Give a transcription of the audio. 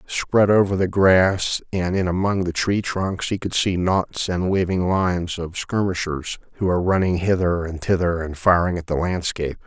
spread over the grass, and in among the tree trunks he could see knots and waving lines of skirmishers who are running hither and thither and firing at the landscape.